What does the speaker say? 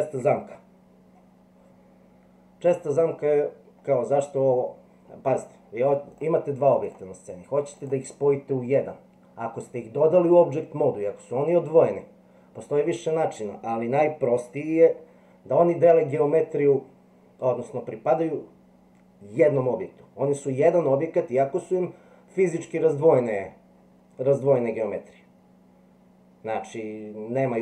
zamka. Česta zamka je kao zašto ovo, pazite, imate dva objekta na sceni, hoćete da ih spojite u jedan. Ako ste ih dodali u object modu i ako su oni odvojeni, postoji više načina, ali najprostiji je da oni dele geometriju, odnosno pripadaju jednom objektu. Oni su jedan objekat iako su im fizički razdvojene geometrije. Znači, nemaju